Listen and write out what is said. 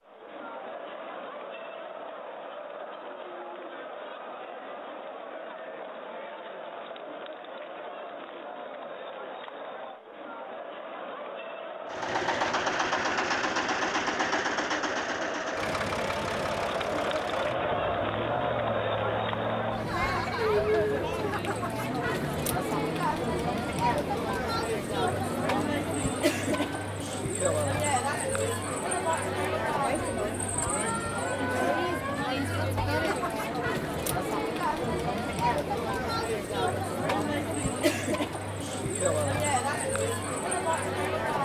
(no speech)